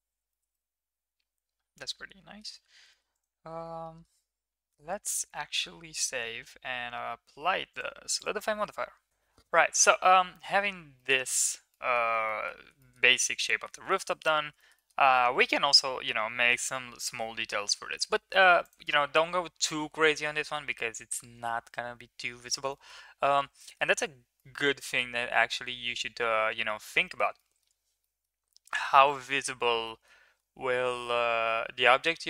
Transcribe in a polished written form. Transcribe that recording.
That's pretty nice. Let's actually save and apply the solidify modifier. Right, so having this basic shape of the rooftop done, we can also, make some small details for this, but don't go too crazy on this one because it's not gonna be too visible, and that's a good thing that actually you should think about. How visible will the object